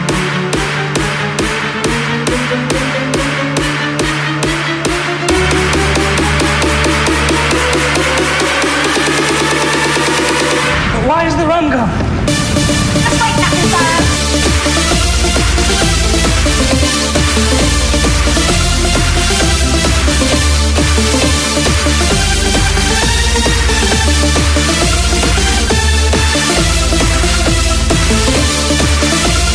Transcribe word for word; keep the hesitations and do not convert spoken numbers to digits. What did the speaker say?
Why is the rum gone? Just wait, Captain Sarah.